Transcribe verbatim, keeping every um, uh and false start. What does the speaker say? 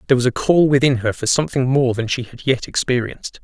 There was a call within her for something more than she had yet experienced.